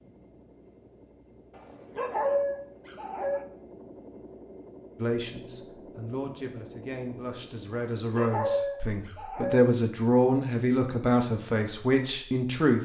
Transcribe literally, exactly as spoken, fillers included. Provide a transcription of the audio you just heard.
Galatians, and Lord Giblet again blushed as red as a rose, but there was a drawn, heavy look about her face, which, in truth,